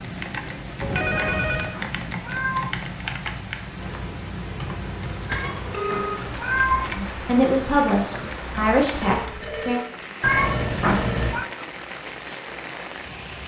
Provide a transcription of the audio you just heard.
And it was published. Irish text.